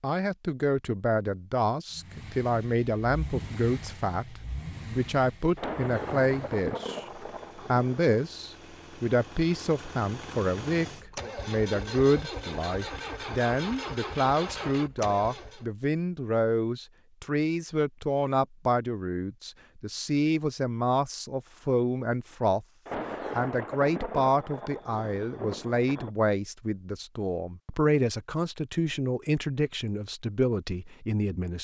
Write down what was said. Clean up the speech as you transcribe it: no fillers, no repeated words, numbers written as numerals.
I had to go to bed at dusk till I made a lamp of goat's fat, which I put in a clay dish, and this, with a piece of hemp for a wick, made a good light. Then the clouds grew dark, the wind rose, trees were torn up by the roots, the sea was a mass of foam and froth, and a great part of the isle was laid waste with the storm. Operate as a constitutional interdiction of stability in the administration.